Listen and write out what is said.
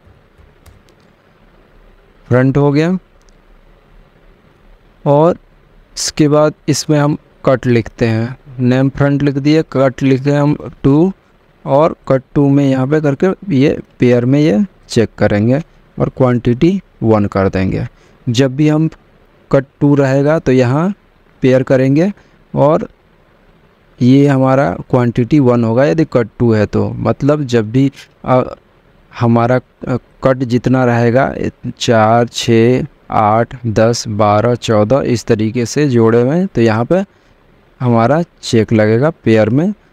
Front हो गया। और इसके बाद इसमें हम कट लिखते हैं, नेम फ्रंट लिख दिए, कट लिखे हम 2 और कट 2 में यहाँ पे करके ये पेयर में ये चेक करेंगे और क्वांटिटी 1 कर देंगे। जब भी हम कट 2 रहेगा तो यहाँ पेयर करेंगे और ये हमारा क्वांटिटी 1 होगा यदि कट 2 है तो। मतलब जब भी हमारा कट जितना रहेगा 4, 6, 8, 10, 12, 14 इस तरीके से जोड़े में, तो यहाँ पे हमारा चेक लगेगा पेयर में